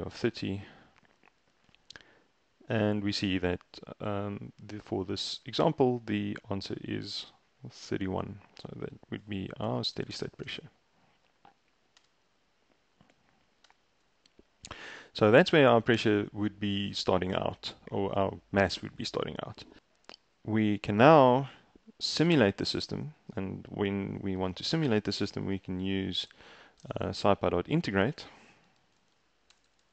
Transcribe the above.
of 30. And we see that for this example, the answer is 31. So that would be our steady state pressure. So that's where our pressure would be starting out, or our mass would be starting out. We can now simulate the system, and when we want to simulate the system, we can use scipy.integrate.